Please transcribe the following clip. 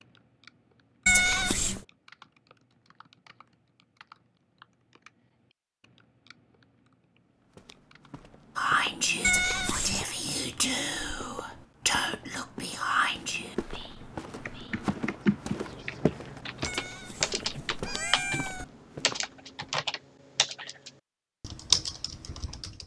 Behind you, whatever you do, don't look behind you.